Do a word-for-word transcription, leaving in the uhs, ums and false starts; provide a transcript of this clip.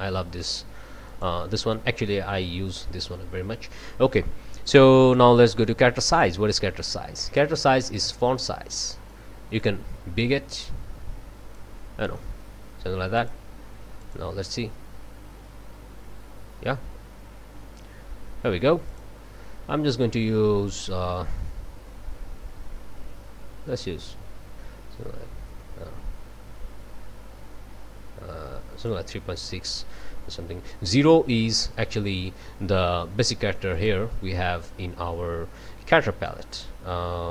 I love this uh, this one. Actually I use this one very much. Okay, so now let's go to character size. What is character size? Character size is font size. You can big it, I know, something like that. Now let's see. Yeah, there we go. I'm just going to use uh, let's use something like, uh, uh, something like three point six or something. Zero is actually the basic character here we have in our character palette. Uh,